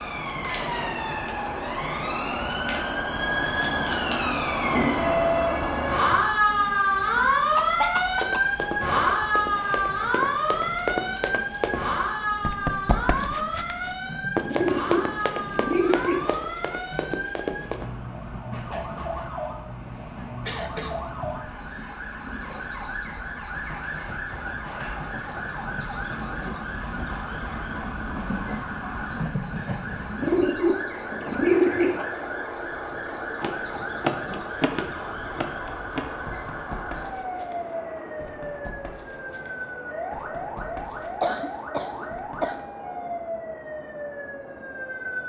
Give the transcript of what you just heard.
(no speech)